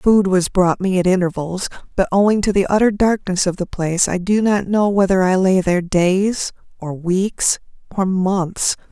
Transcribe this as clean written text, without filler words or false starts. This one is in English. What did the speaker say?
Food was brought me at intervals, but owing to the utter darkness of the place, I do not know whether I lay there days, or weeks, or months,